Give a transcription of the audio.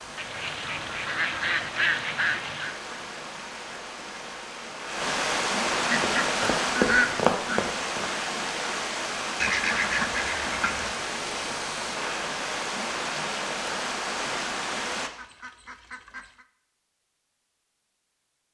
(no speech)